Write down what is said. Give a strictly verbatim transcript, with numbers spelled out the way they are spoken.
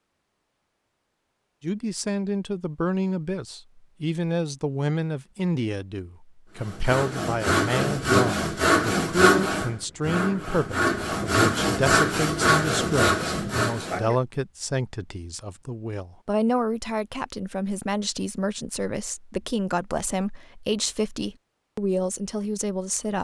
You descend into the burning abyss, even as the women of India do, compelled by a mad love, the cruel and straining purpose of which desecrates and destroys the most delicate sanctities of the will. But I know a retired captain from His Majesty's merchant service, the King, God bless him, aged fifty, wheels until he was able to sit up.